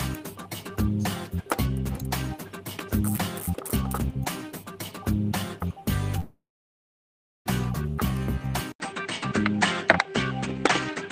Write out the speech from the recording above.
(no speech)